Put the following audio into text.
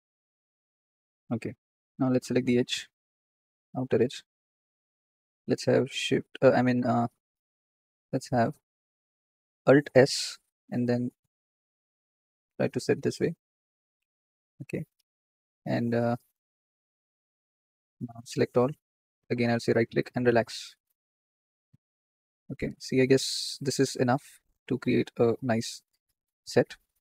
Okay, now let's select the edge, outer edge. Let's have let's have Alt S and then try to set this way. Okay, and now select all. Again, I'll say right click and relax. Okay, see, I guess this is enough to create a nice set.